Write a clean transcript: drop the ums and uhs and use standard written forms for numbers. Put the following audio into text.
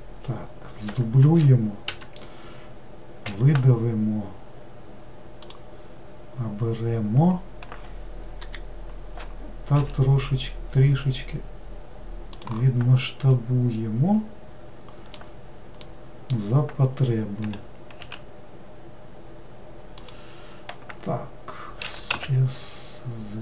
Так, здублюємо, видавимо, оберемо та трішечки відмасштабуємо за потреби. Так,